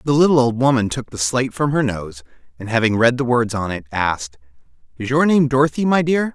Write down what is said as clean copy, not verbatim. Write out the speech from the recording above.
The little old woman took the slate from her nose, and having read the words on it, asked, "Is your name Dorothy, my dear?"